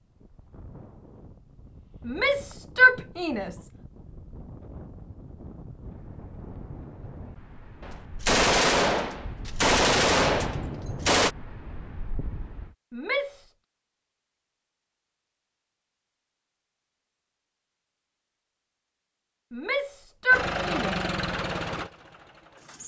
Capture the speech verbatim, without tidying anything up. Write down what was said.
Mister Penis! Miss Mister Penis!